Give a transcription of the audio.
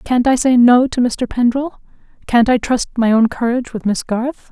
Can't I say no to Mr. Pendrell? Can't I trust my own courage with Miss Garth?